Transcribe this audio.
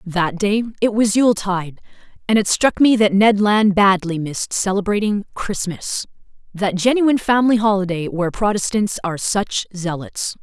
That day, it was Yuletide, and it struck me that Ned Land badly missed celebrating Christmas. That genuine family holiday where Protestants are such zealots.